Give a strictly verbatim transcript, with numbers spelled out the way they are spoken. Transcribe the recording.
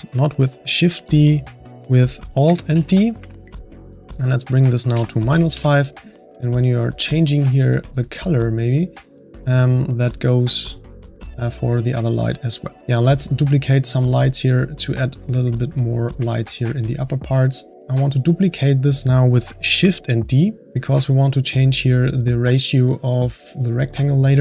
not with Shift D, with Alt and D. And let's bring this now to minus five. And when you are changing here the color, maybe um, that goes uh, for the other light as well. Yeah, let's duplicate some lights here to add a little bit more lights here in the upper parts. I want to duplicate this now with Shift and D because we want to change here the ratio of the rectangle later.